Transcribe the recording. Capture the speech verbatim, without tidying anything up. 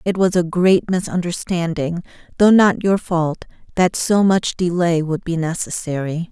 It was a great misunderstanding, though not your fault, that so much delay would be necessary.